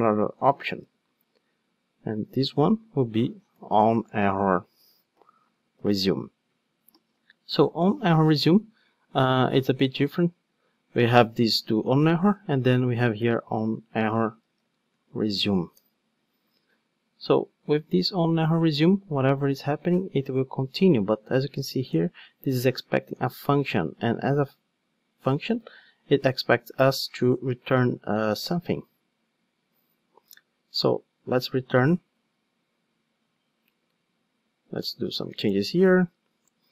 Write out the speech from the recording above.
another option, and this one will be on error resume. So on error resume, it's a bit different. We have these two on error, and then we have here on error resume. So with this on error resume, whatever is happening, it will continue. But as you can see here, this is expecting a function, and as a function, it expects us to return something. So let's return. Let's do some changes here.